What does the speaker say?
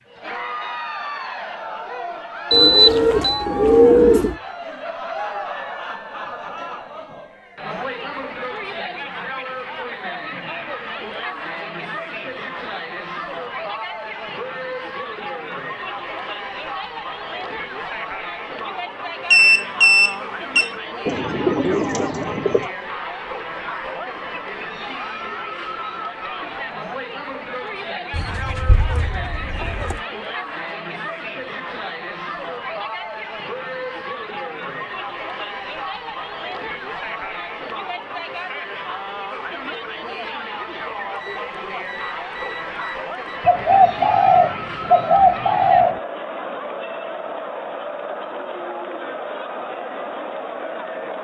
(no speech)